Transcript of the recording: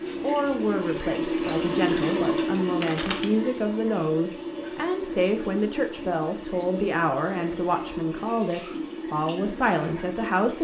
or were replaced by the gentle but unromantic music of the nose, and save when the church bells tolled the hour and the watchman called it, all was silent at the house